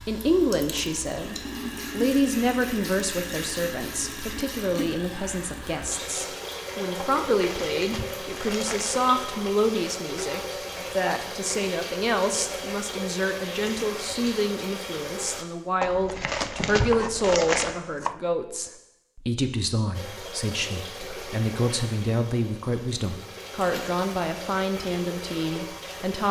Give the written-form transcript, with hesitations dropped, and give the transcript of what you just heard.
In England, she said, ladies never converse with their servants, particularly in the presence of guests. When properly played, it produces soft, melodious music that, to say nothing else, must exert a gentle, soothing influence on the wild, turbulent souls of a herd of goats. Egypt is thine, said she, and the gods have endowed thee with great wisdom. Cart drawn by a fine tandem team, and